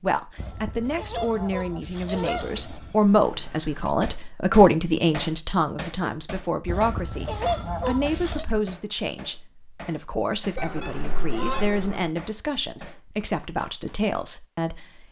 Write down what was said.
Well, at the next ordinary meeting of the neighbours, or mote, as we call it, according to the ancient tongue of the times before bureaucracy, a neighbour proposes the change, and of course, if everybody agrees, there is an end of discussion, except about details. And